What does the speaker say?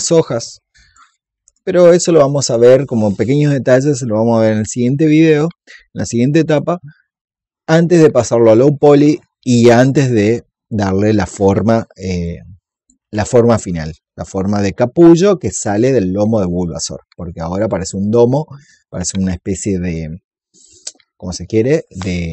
hojas. Pero eso lo vamos a ver como pequeños detalles, lo vamos a ver en el siguiente video, en la siguiente etapa, antes de pasarlo a low poly y antes de darle la forma final, la forma de capullo que sale del lomo de Bulbasaur, porque ahora parece un domo, parece una especie de, como se quiere, de